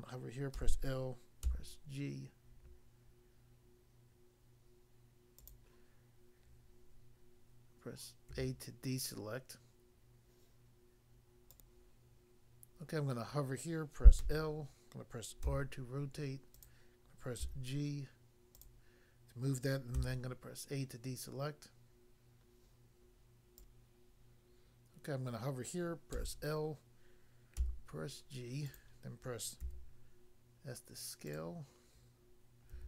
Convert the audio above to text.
Hover here, press L, press G. Press A to deselect. Okay, I'm going to hover here, press L. I'm going to press R to rotate. Press G to move that, and then I'm going to press A to deselect. Okay, I'm going to hover here, press L, press G, then press S to scale.